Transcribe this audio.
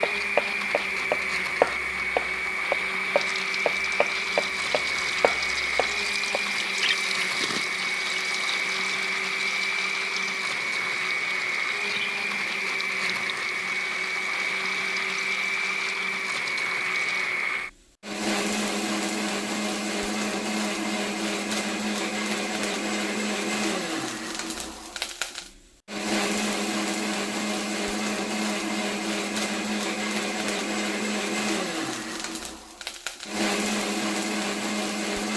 (no speech)